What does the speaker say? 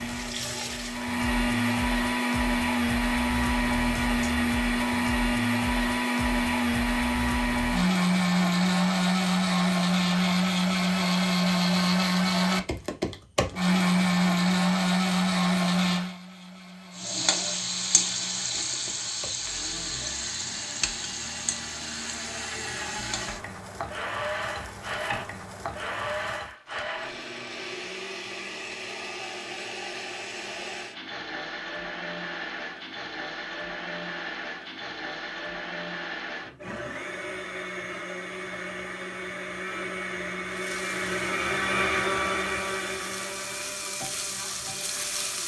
(no speech)